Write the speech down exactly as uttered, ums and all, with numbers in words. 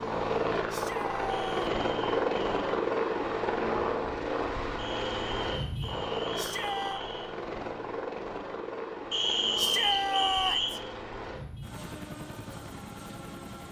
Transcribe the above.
(no speech)